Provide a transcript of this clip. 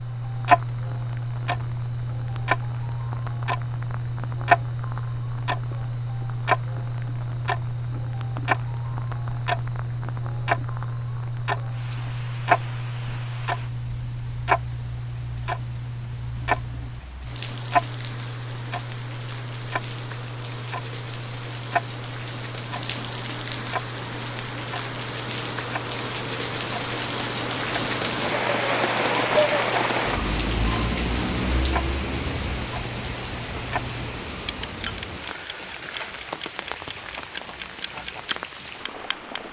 (no speech)